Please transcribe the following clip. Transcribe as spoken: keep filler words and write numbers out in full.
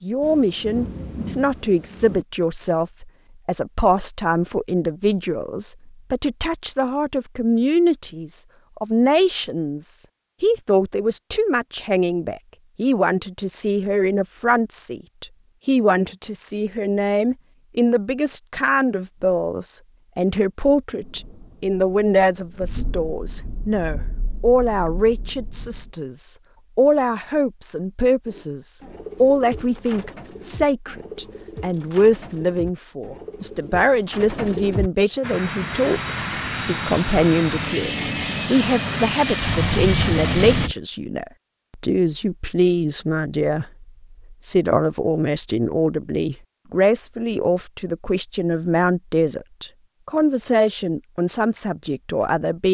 Your mission is not to exhibit yourself as a pastime for individuals, but to touch the heart of communities, of nations. He thought there was too much hanging back. He wanted to see her in a front seat. He wanted to see her name in the biggest kind of bills, and her portrait in the windows of the stores. No, all our wretched sisters, all our hopes and purposes, all that we think sacred and worth living for. Mister Burridge listens even better than he talks, his companion declared. We have the habit of attention at lectures, you know. Do as you please, my dear, said Olive almost inaudibly, gracefully off to the question of Mount Desert. Conversation on some subject or other